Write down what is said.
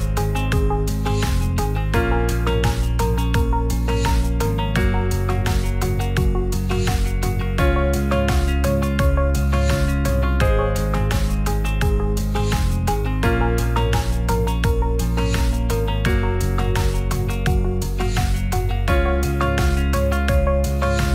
(no speech)